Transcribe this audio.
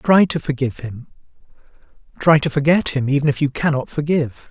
Try to forgive him. Try to forget him even if you cannot forgive.